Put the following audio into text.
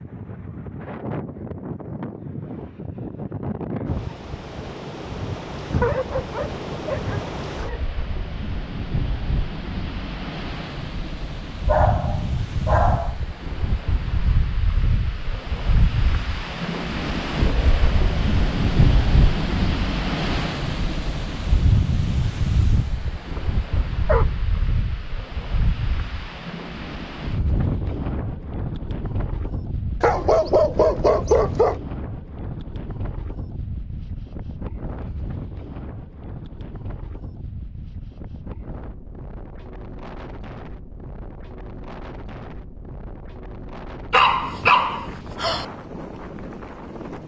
(no speech)